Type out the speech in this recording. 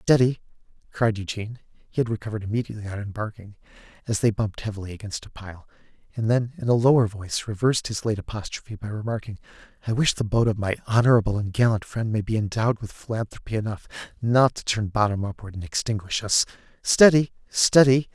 "Daddy!" cried Eugene. He had recovered immediately on embarking, as they bumped heavily against a pile, and then, in a lower voice, reversed his late apostrophe by remarking, "I wish the boat of my honorable and gallant friend may be endowed with philanthropy enough not to turn bottom upward and extinguish us. Steady! Steady!"